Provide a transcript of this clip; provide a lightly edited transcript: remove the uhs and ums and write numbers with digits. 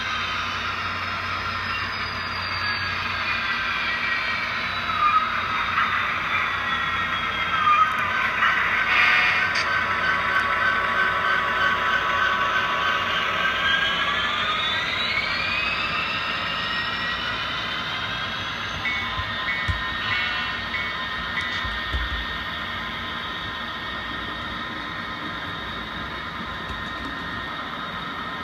(no speech)